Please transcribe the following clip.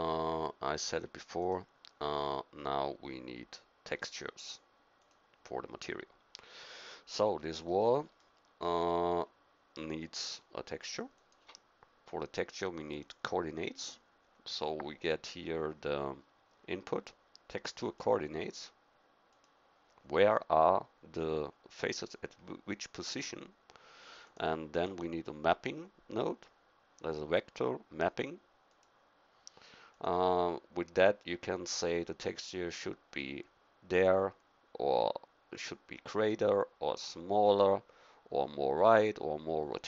I said it before, now we need textures for the material. So this wall needs a texture. For the texture we need coordinates. So we get here the input texture coordinates. Where are the faces at which position? And then we need a mapping node. There's a vector mapping. With that you can say the texture should be there, or it should be greater or smaller, or more right or more rotated.